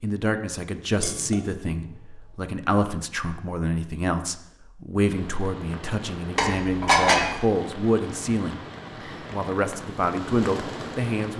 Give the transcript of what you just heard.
In the darkness, I could just see the thing, like an elephant's trunk more than anything else, waving toward me and touching and examining the wall, coals, wood, and ceiling. While the rest of the body dwindled, the hands